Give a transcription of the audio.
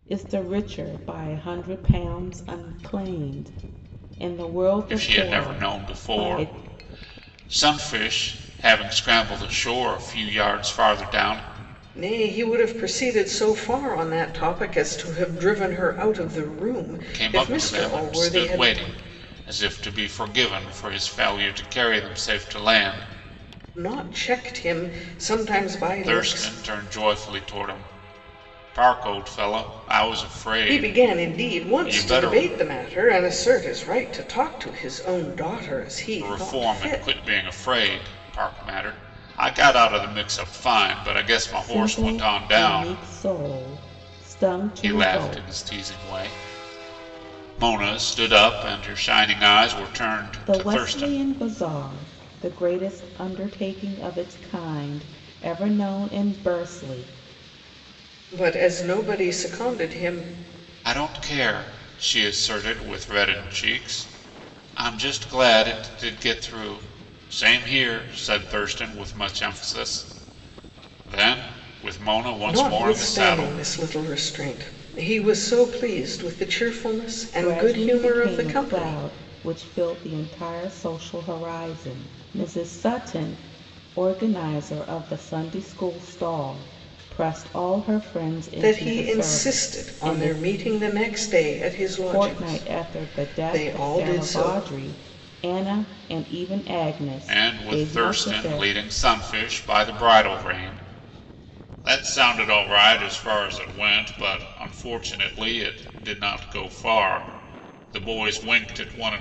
is the richer by 100 pounds unclaimed. In the world before, if she had never known before. Sunfish, having scrambled ashore a few yards farther down. Nay, he would have proceeded so far on that topic as to have driven her out of the room. Came up to them and stood waiting, as if to be forgiven for his failure to carry them safe to land. Not checked him, sometimes by Thurston turned joyfully toward him. Park, old fellow, I was afraid. He began, indeed, once to debate the matter and assert his right to talk to his own daughter as he thought fit. Reform and quit being afraid, Park mattered. I got out of the mix-up fine, but I guess my horse went on down. He laughed in his teasing way. Mona stood up, and her shining eyes were turned to Thurston. The Wesleyan Bazaar, the greatest undertaking of its kind ever known in Bursley. But as nobody seconded him... I don't care, she asserted with reddened cheeks. I'm just glad it did get through. Same here, said Thurston with much emphasis. Then, with Mona once more in the saddle... Notwithstanding this little restraint, he was so pleased with the cheerfulness and good humor of the company, cloud which filled the entire social horizon. Mrs. Sutton, organizer of the Sunday school stall, pressed all her friends into that he insisted on their meeting the next day at his lodgings. Fortnight after the death of Sarah Baudry, Anna and even Agnes, and with Thurston leading Sunfish by the bridle rein. That sounded all right as far as it went, but unfortunately it did not go far. The boys winked at one